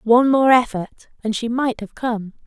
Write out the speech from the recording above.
One more effort, and she might have come.